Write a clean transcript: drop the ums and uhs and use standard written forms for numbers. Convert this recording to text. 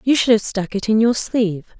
You should have stuck it in your sleeve.